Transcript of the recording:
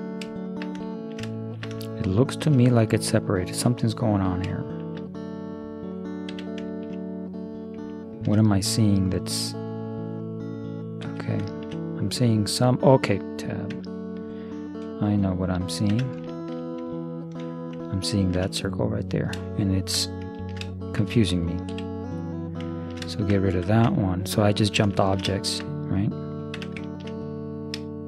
It looks to me like it's separated. Something's going on here. What am I seeing that's... Okay. I'm seeing some... Okay, tab. I know what I'm seeing. I'm seeing that circle right there. And it's confusing me. So get rid of that one. So I just jumped objects, right?